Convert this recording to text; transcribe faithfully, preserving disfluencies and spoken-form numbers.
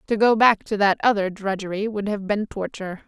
To go back to that other drudgery would have been torture.